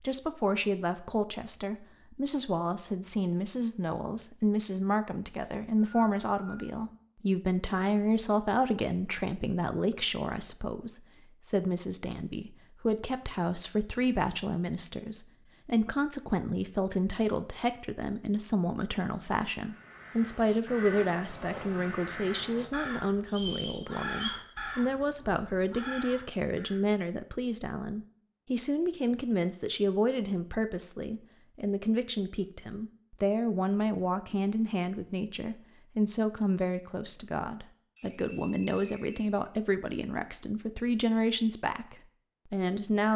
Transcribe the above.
Just before she had left Colchester, Mrs. Wallace had seen Mrs. Knowles and Mrs. Markham together in the former's automobile. "You've been tiring yourself out again, tramping that lake shore, I suppose," said Mrs. Danby, who had kept house for 3 bachelor ministers, and consequently felt entitled to hector them in a somewhat maternal fashion. In spite of her withered aspect and wrinkled face, she was not an uncomely old woman, and there was about her a dignity of carriage and manner that pleased Alan. He soon became convinced that she avoided him purposely, and the conviction piqued him. There one might walk hand in hand with nature, and so come very close to God. "That good woman knows everything about everybody in Rexton for 3 generations back. And now